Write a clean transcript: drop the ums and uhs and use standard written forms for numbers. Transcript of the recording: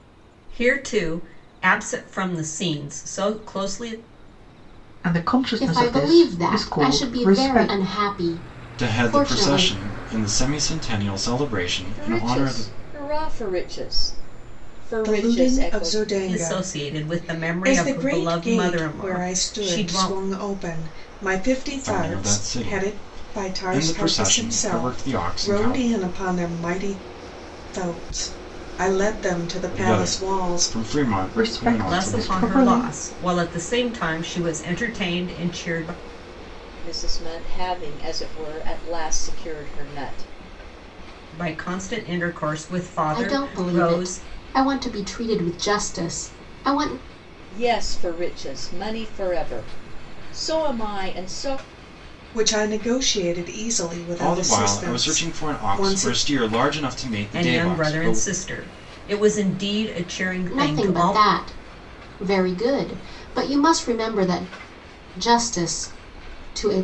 Here too, absent from the scenes, so closely. And the consciousness of this is called I should be respect. Very unhappy. To head the procession in the semi-centennial celebration in honor of the... Hurrah for riches. For the riches of Zodanga associated with the memory of her beloved mother-in-law. Where I stood swung open. My 50 tharps, headed by Tars Harkus himself, rode in upon their mighty thoats. I led them to the palace walls. From Fremont, respect less upon her loss, while at the same time she was entertained and cheered by Mrs. Mudd, having, as it were, at last secured her nut. By constant intercourse with Father, I don't believe Rose. It. I want to be treated with justice. I want... Yes, for riches, money forever. So am I, and so... Which I negotiated easily without assistance. All the while, I was searching for an ox or a steer large enough to mate the day young brother and sister. It was indeed a cheering thing to all... Nothing but that. Very good. But you must remember that justice to a